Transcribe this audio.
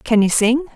Can you sing?